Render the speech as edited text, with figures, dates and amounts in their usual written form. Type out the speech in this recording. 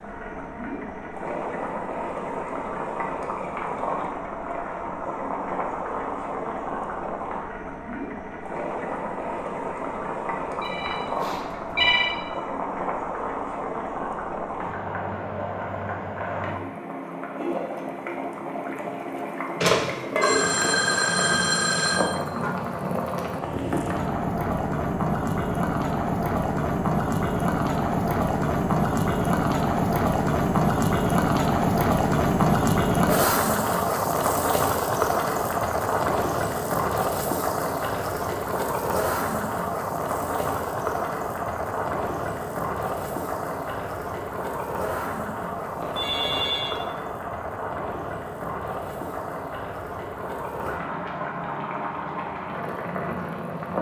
(no speech)